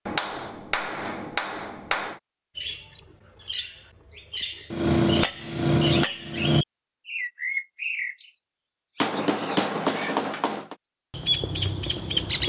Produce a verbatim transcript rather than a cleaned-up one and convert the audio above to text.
(no speech)